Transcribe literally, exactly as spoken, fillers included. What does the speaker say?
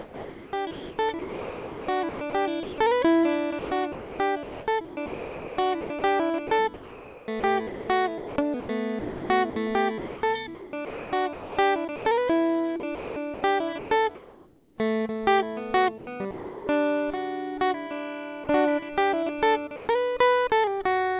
(no speech)